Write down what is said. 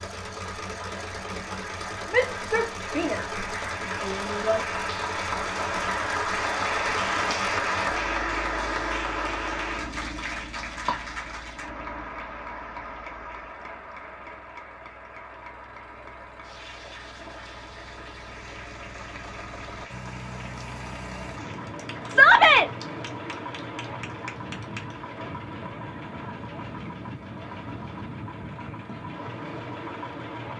Mr. Peanut. Stop it!